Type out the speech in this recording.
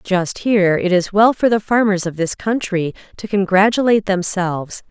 Just here, it is well for the farmers of this country to congratulate themselves.